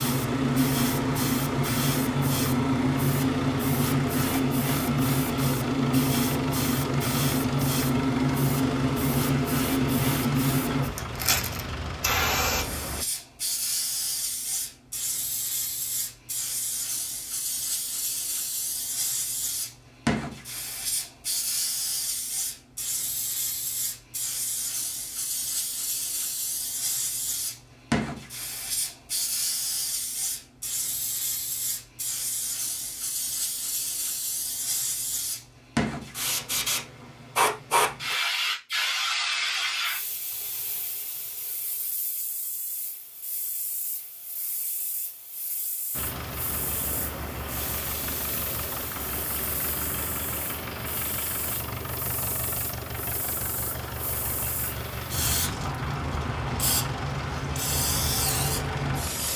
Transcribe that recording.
(no speech)